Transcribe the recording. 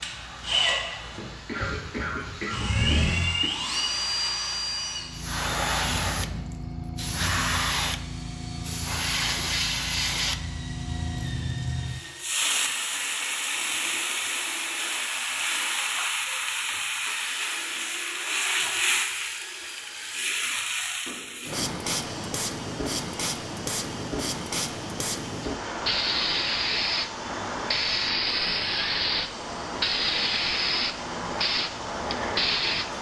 (no speech)